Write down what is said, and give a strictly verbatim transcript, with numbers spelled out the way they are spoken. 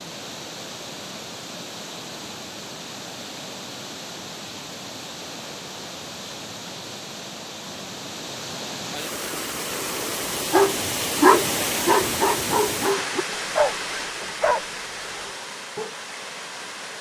(no speech)